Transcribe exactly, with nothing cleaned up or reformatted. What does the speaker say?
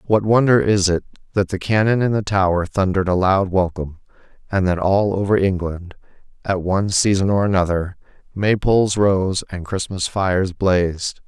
What wonder is it that the cannon in the tower thundered a loud welcome, and that all over England, at one season or another, maypoles rose and Christmas fires blazed,